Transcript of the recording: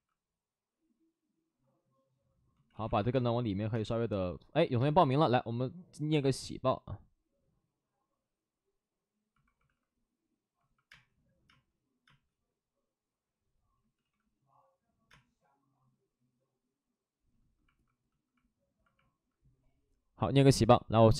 好，把这个呢往里面可以稍微的，哎，有同学报名了，来，我们念个喜报啊。好，念个喜报，然后